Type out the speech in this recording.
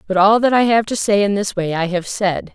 But all that I have to say in this way I have said,